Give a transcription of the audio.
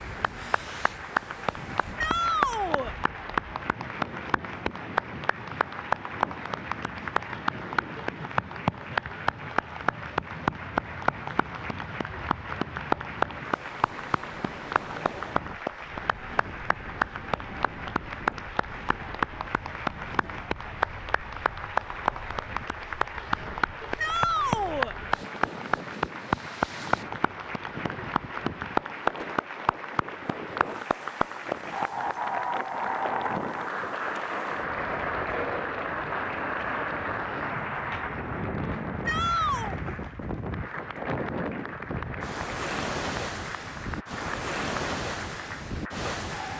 (no speech)